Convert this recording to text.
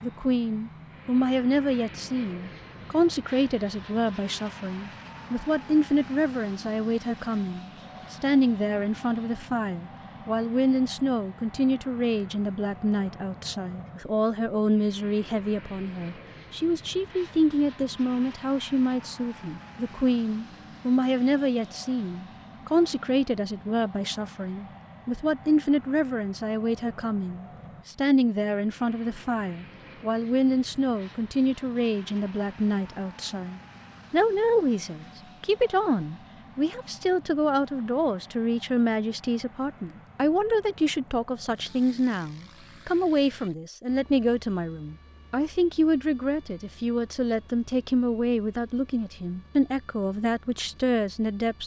the Queen, whom I have never yet seen, consecrated as it were by suffering, with what infinite reverence I await her coming, standing there in front of the fire, while wind and snow continue to rage in the black night outside, with all her own misery heavy upon her. She was chiefly thinking at this moment how she might soothe me, the Queen, whom I have never yet seen, consecrated as it were by suffering, with what infinite reverence I await her coming, standing there in front of the fire, while wind and snow continue to rage in the black night outside. "No, no," he says, "keep it on. We have still to go out of doors to reach Her Majesty's apartment. I wonder that you should talk of such things now. Come away from this, and let me go to my room." "I think you would regret it if you were to let them take him away without looking at him." An echo of that which stirs in the depths